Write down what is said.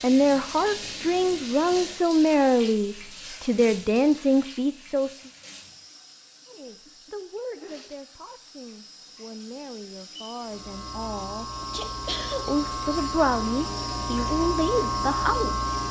and their heartstrings rung so merrily to their dancing feet so sweet. The words of their talking were merrier far than all. Oh, little brownie, he will leave the house.